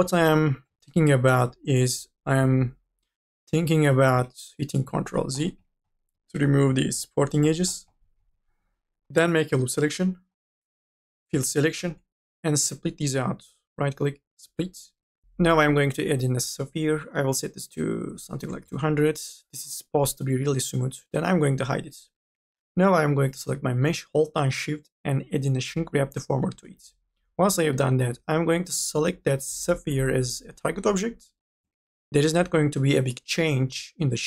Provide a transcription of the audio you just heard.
what I am thinking about is I am thinking about hitting Ctrl Z to remove these supporting edges, then make a loop selection, fill selection, and split these out. Right click, split. Now I'm going to add in a sphere. I will set this to something like 200. This is supposed to be really smooth. Then I'm going to hide it. Now I'm going to select my mesh, hold down Shift, and add in a shrink wrap deformer to it. Once I have done that, I'm going to select that sphere as a target object. There is not going to be a big change in the